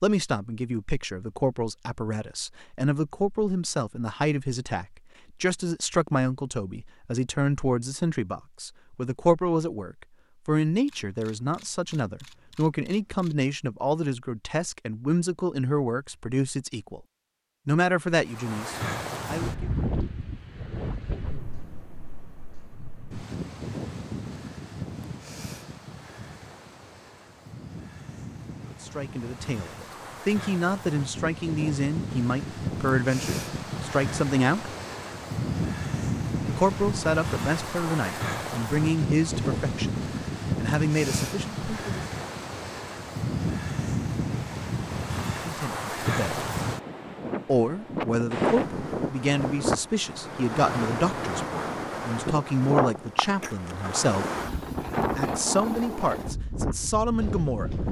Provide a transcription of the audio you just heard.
Let me stop and give you a picture of the corporal's apparatus, and of the corporal himself in the height of his attack, just as it struck my Uncle Toby as he turned towards the sentry box, where the corporal was at work, for in nature there is not such another, nor can any combination of all that is grotesque and whimsical in her works produce its equal. No matter for that, Eugenius. I would give... strike into the tail of it. Think ye not that in striking these in, he might, peradventure, strike something out? The corporal sat up the best part of the night, and bringing his to perfection, and having made a sufficient proof of his to bed. Or whether the corporal began to be suspicious he had gotten to the doctor's work, and was talking more like the chaplain than himself, at so many parts, since Sodom and Gomorrah